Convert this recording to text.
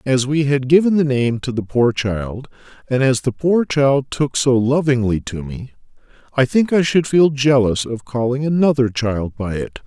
As we had given the name to the poor child, and as the poor child took so lovingly to me, I think I should feel jealous of calling another child by it.